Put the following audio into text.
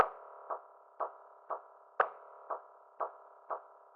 (no speech)